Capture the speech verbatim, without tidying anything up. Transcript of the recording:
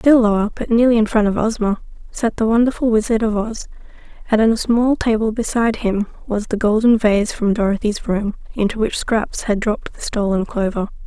Still lower, but nearly in front of Ozma, sat the wonderful Wizard of Oz, and on a small table beside him was the golden vase from Dorothy's room, into which Scraps had dropped the stolen clover.